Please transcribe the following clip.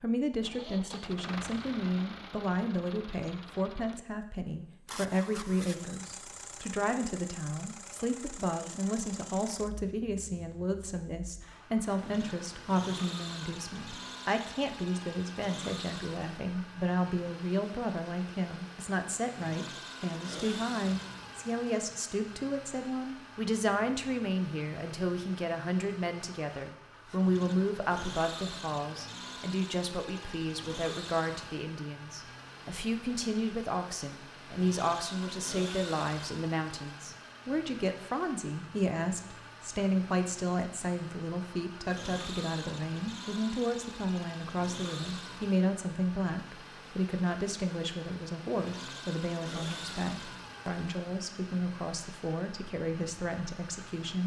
For me, the district institution simply means the liability to pay 4p halfpenny for every 3 acres. To drive into the town, sleep with bugs, and listen to all sorts of idiocy and loathsomeness and self-interest offers me no inducement. I can't be as good as Ben, said Jackie, laughing, but I'll be a real brother like him. It's not set right, and it's too high. See how he has to stoop to it, said one. We design to remain here until we can get 100 men together, when we will move up above the falls and do just what we please without regard to the Indians. A few continued with oxen, and these oxen were to save their lives in the mountains. Where'd you get Phronsie? He asked, standing quite still at sight of the little feet tucked up to get out of the rain. Looking towards the Cumberland across the river, he made out something black, but he could not distinguish whether it was a horse or the bailiff on horseback. Cried Joel, sweeping across the floor to carry his threat into execution.